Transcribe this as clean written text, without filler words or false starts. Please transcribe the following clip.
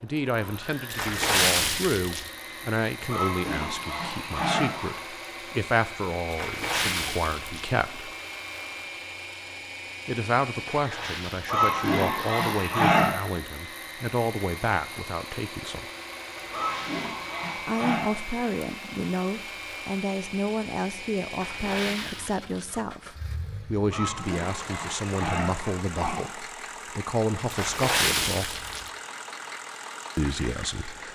Indeed, I have intended to do so all through, and I can only ask you to keep my secret, if after all it should require to be kept. It is out of the question that I should let you walk all the way here from Allington, and all the way back without taking some. I am of Parian, you know, and there is no one else here of Parian except yourself. We always used to be asking for someone to muffle the buffle. They call him Huffle Scuffle, it's all. Enthusiasm.